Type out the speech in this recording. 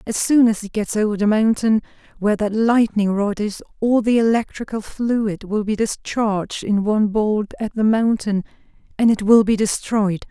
As soon as he gets over the mountain where that lightning rod is, all the electrical fluid will be discharged in one bolt at the mountain, and it will be destroyed.